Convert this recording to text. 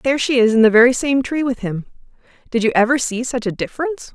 There she is in the very same tree with him. Did you ever see such a difference?